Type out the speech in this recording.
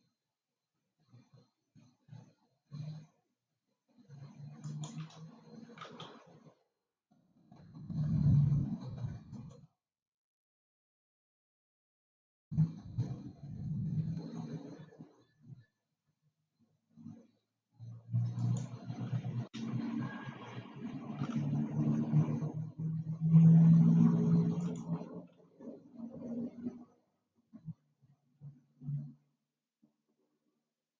(no speech)